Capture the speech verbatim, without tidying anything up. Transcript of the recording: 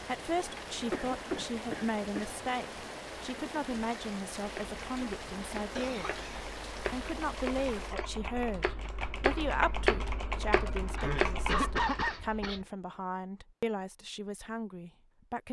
At first she thought she had made a mistake. She could not imagine herself as a convict in Siberia, and could not believe what she heard. "What are you up to?" shouted the inspector's assistant, coming in from behind. Realised she was hungry, but